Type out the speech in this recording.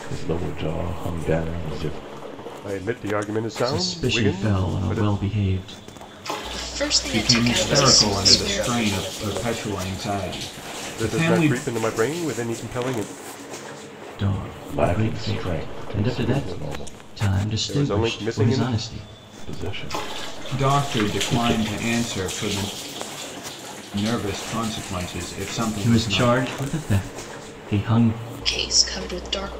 His lower jaw hung down as if... I admit the argument is sound. Suspicion fell on a well-behaved. The first thing I took out was hysterical under the strain of perpetual anxiety. Does that creep into my brain with any compelling... Dog, great strength, and after that, time distinguished for his honesty. Possession. Doctor declined to answer for the nervous consequences if something... He was charged with the theft. He hung... Case covered with dark